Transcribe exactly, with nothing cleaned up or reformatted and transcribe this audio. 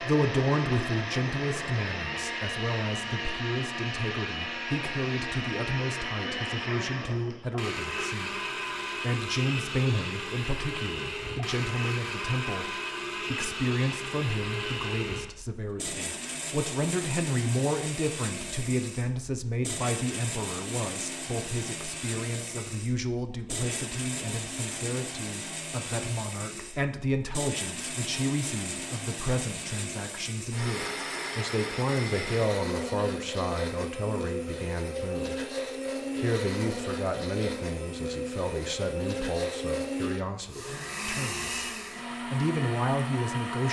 Though adorned with the gentlest manners, as well as the purest integrity, he carried to the utmost height his aversion to heterodoxy. And James Bainham, in particular, the gentleman of the Temple, experienced from him the greatest severity. What rendered Henry more indifferent to the advances made by the Emperor was both his experience of the usual duplicity and insincerity of that monarch, and the intelligence which he received of the present transactions in Europe. As they climbed the hill on the farther side, artillery began to boom. Here the youth forgot many things as he felt a sudden impulse of curiosity. And even while he was negotiating